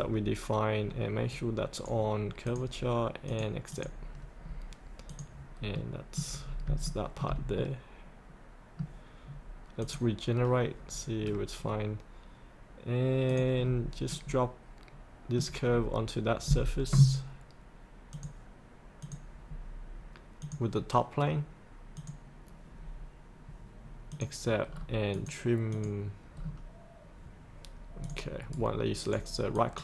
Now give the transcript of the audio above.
that we define, and make sure that's on curvature and accept. And that's that part there. Let's regenerate, see if it's fine, and just drop this curve onto that surface with the top plane. Accept and trim. Okay, while you select the right